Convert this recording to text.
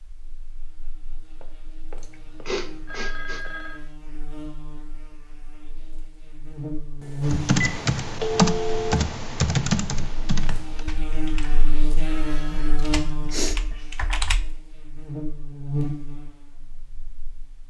(no speech)